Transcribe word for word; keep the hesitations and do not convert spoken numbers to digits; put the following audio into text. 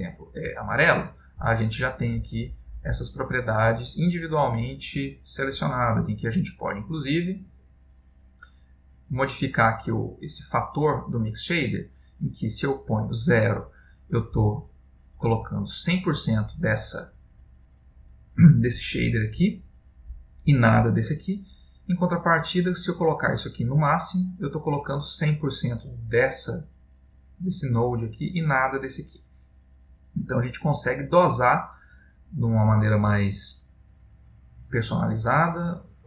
exemplo, é, amarelo, a gente já tem aqui essas propriedades individualmente selecionadas, em que a gente pode, inclusive, modificar aqui o, esse fator do Mix Shader, em que se eu ponho zero, eu estou colocando cem por cento dessa, desse shader aqui e nada desse aqui. Em contrapartida, se eu colocar isso aqui no máximo, eu estou colocando cem por cento dessa, desse node aqui e nada desse aqui. Então a gente consegue dosar de uma maneira mais personalizada